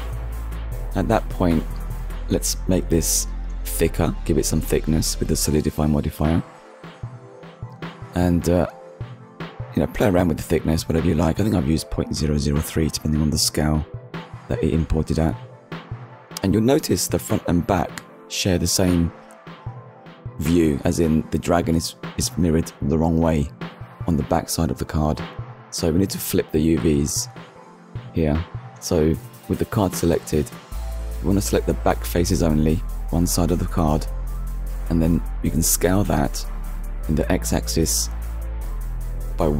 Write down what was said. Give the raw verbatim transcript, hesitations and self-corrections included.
At that point, let's make this thicker, give it some thickness with the solidify modifier. And, uh, you know, play around with the thickness, whatever you like. I think I've used zero point zero zero three, depending on the scale that it imported at. And you'll notice the front and back share the same view, as in the dragon is, is mirrored the wrong way on the back side of the card. So we need to flip the U Vs here. So with the card selected, we want to select the back faces only, one side of the card, and then you can scale that in the x-axis by